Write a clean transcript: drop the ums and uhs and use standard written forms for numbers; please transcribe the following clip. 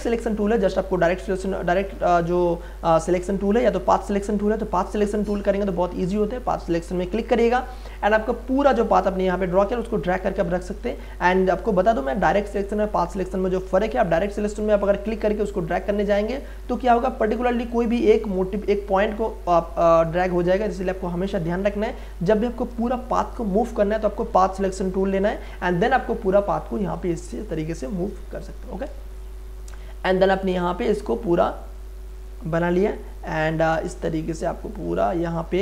Selection tool है, just आपको direct जो सिलेक्शन टूल है या तो पाथ सिलेक्शन टूल है, तो पाथ सिलेक्शन टूल करेंगे तो बहुत इजी होता है। पाथ सिलेक्शन में क्लिक करिएगा एंड आपका पूरा जो पाथ आपने यहाँ पे ड्रॉ किया उसको ड्रैग करके आप रख सकते हैं। एंड आपको बता दूं मैं डायरेक्ट सिलेक्शन में पाथ सिलेक्शन में जो फर्क है, आप डायरेक्ट सिलेक्शन में आप अगर क्लिक करके उसको ड्रैग करने जाएंगे तो क्या होगा, पर्टिकुलरली कोई भी एक पॉइंट को ड्रैग हो जाएगा। इसलिए आपको हमेशा ध्यान रखना है जब भी आपको पूरा पाथ को मूव करना है तो आपको पाथ सिलेक्शन टूल लेना है एंड देन आपको पूरा पाथ को यहाँ पे इस तरीके से मूव कर सकते हो। ओके, एंड देन आपने यहाँ पे इसको पूरा बना लिया एंड इस तरीके से आपको पूरा यहाँ पे